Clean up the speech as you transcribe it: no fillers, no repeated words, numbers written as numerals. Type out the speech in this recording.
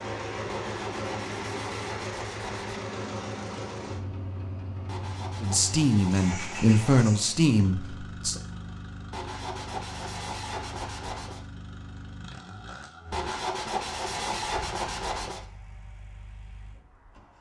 Steam and infernal steam.